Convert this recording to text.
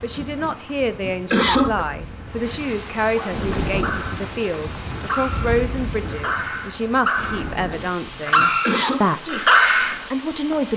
But she did not hear the angel reply, for the shoes carried her through the gates into the field, across roads and bridges, and she must keep ever dancing. That, and what annoyed the